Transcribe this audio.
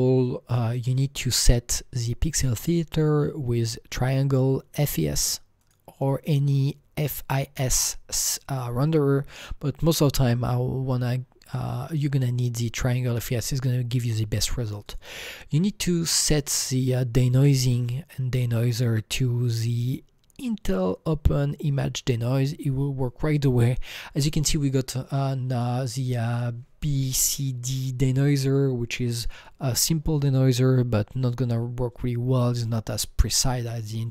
You need to set the pixel filter with triangle FES or any FIS renderer, but most of the time you're gonna need the triangle FES. It's gonna give you the best result. You need to set the denoising and denoiser to the Intel Open Image Denoise. It will work right away. As you can see, we got on the BCD denoiser, which is a simple denoiser but not gonna work really well. It's not as precise as the